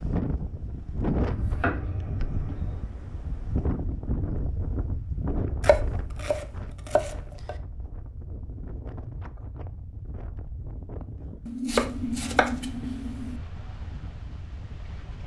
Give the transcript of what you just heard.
(no speech)